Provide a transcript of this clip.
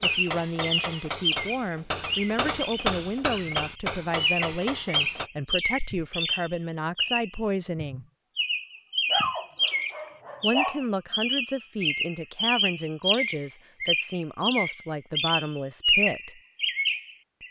If you run the engine to keep warm, remember to open the window enough to provide ventilation and protect you from carbon monoxide poisoning. One can look hundreds of feet into caverns and gorges that seem almost like the bottomless pit.